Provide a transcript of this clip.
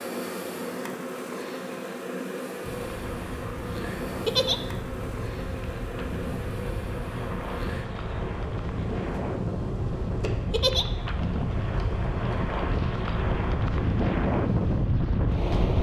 (no speech)